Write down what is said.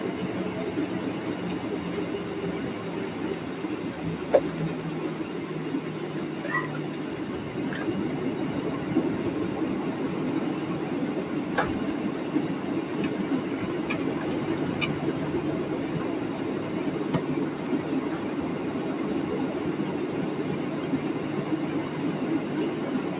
(no speech)